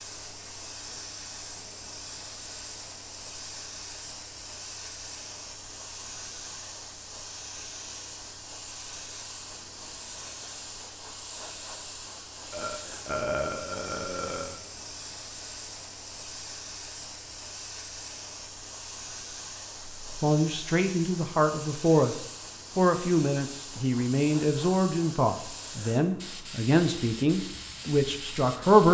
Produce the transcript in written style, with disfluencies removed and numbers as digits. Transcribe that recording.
plunged straight into the heart of the forest. For a few minutes he remained absorbed in thought. Then, again speaking, which struck Herbert